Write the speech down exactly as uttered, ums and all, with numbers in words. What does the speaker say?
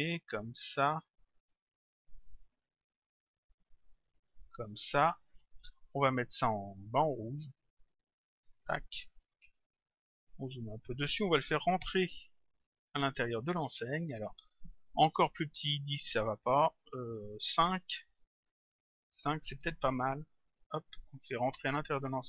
Et comme ça. Comme ça. On va mettre ça en banc rouge. Tac. On zoome un peu dessus. On va le faire rentrer à l'intérieur de l'enseigne. Alors, encore plus petit, dix, ça va pas. Euh, cinq. cinq, c'est peut-être pas mal. Hop, on fait rentrer à l'intérieur de l'enseigne.